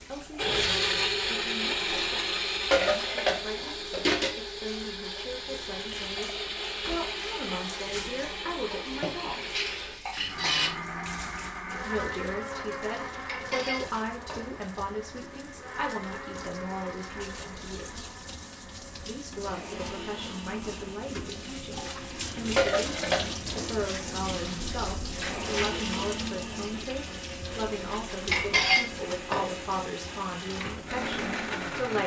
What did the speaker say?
Elsie smiled, thinking not quite right. Then, with a brightening face, exclaimed in her cheerful, sunny voice, "Well, never mind, Daddy dear, I will get you my dolls." "No, dearest," he said, "for though I, too, am fond of sweetmeats, I will not eat them while it is reason to live." These gloves the profession might have delighted in teaching, and Mr. Lincoln, a thorough scholar himself, though lacking knowledge for its own sake, loving also his little pupil with all a father's fond yearning affection, delighted